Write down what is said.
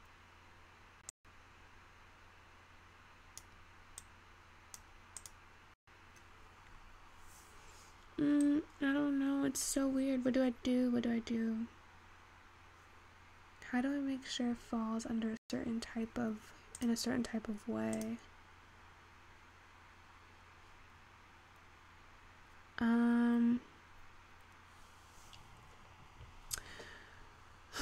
I don't know. It's so weird. What do I do? What do I do? How do I make sure it falls under in a certain type of way?